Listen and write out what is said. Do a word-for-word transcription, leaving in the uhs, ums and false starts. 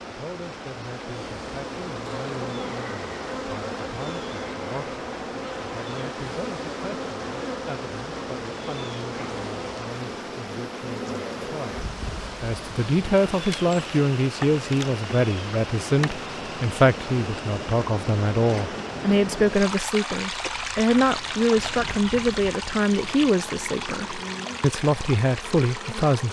Notice that Heck is affected and unknown by the concept or that may present successful evidence of the unusual times with which he was tried. As to the details of his life during these years, he was very reticent. In fact, he did not talk of them at all. And he had spoken of the sleeper. It had not really struck him vividly at the time that he was the sleeper. Its lofty head fully a thousand